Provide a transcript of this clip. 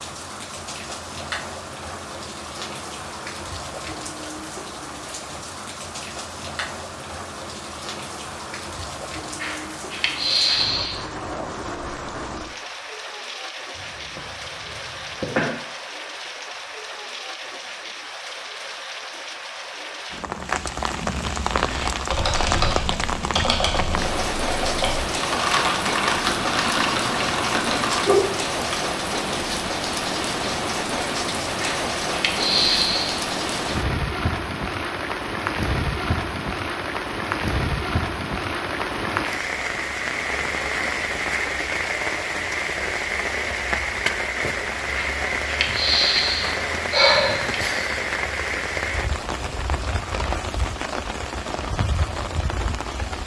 (no speech)